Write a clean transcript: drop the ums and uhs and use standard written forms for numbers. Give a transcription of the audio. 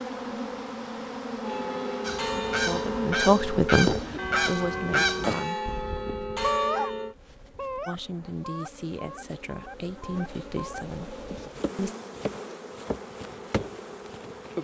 When we talked with them, it was later on. Washington, D.C., etc., 1857.